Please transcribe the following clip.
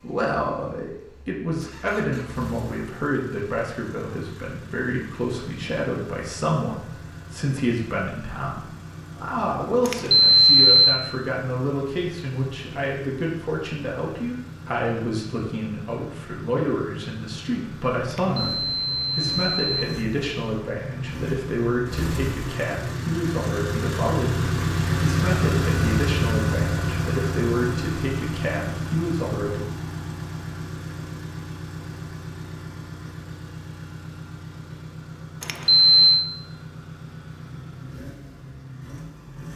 Well, it was evident from what we've heard that Baskerville has been very closely shadowed by someone since he has been in town. Ah, Wilson, I see you have not forgotten a little case in which I had the good fortune to help you. I was looking out for loiterers in the street, but I saw none. His method had the additional advantage that if they were to take a cab, he was already followed. His method had the additional advantage that if they were to take a cab, he was already.